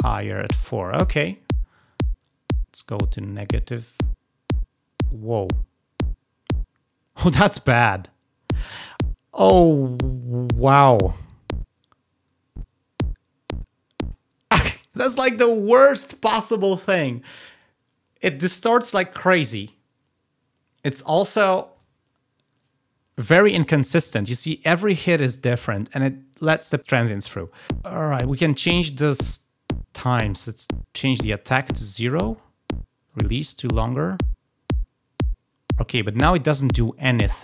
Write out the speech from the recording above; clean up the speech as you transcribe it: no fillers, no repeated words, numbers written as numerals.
higher at 4. Okay. Let's go to negative. Whoa. Oh, that's bad. Oh, wow. That's like the worst possible thing. It distorts like crazy. It's also very inconsistent. You see, every hit is different and it lets the transients through. All right, we can change this times. Let's change the attack to 0. Release to longer. Okay, but now it doesn't do anything.